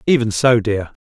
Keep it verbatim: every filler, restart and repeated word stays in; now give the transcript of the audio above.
Even so, dear,